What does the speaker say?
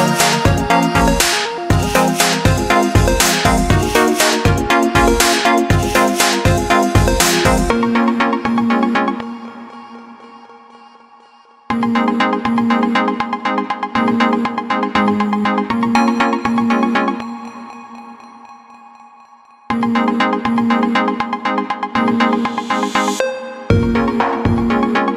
(no speech)